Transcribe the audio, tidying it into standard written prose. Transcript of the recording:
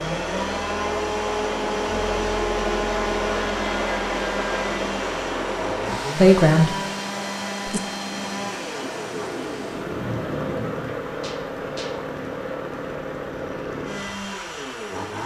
Playground.